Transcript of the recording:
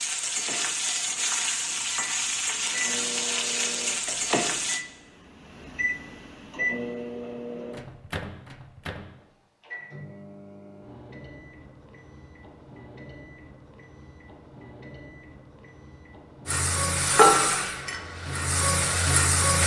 (no speech)